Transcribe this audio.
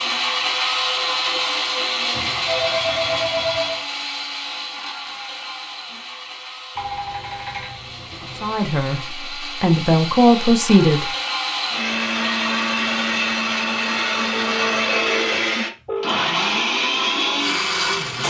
beside her, and Belcour proceeded.